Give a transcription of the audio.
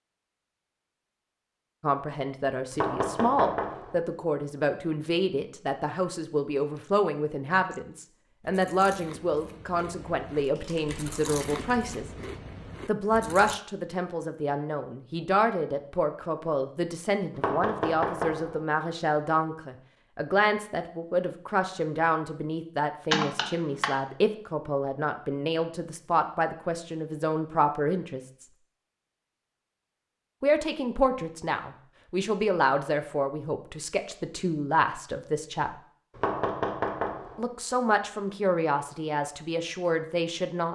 Comprehend that our city is small, that the court is about to invade it, that the houses will be overflowing with inhabitants, and that lodgings will consequently obtain considerable prices. The blood rushed to the temples of the unknown. He darted at poor Cropole, the descendant of one of the officers of the Maréchal d'Ancre, a glance that would have crushed him down to beneath that famous chimney slab if Cropole had not been nailed to the spot by the question of his own proper interests. We are taking portraits now. We shall be allowed, therefore, we hope, to sketch the 2 last of this chap. Look so much from curiosity as to be assured they should not